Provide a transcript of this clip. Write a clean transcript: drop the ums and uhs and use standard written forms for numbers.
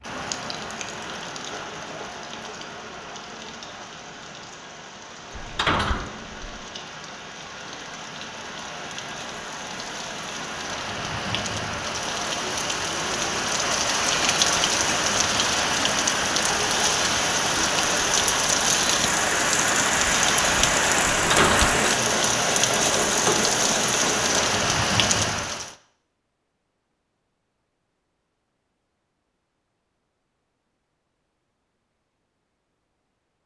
(no speech)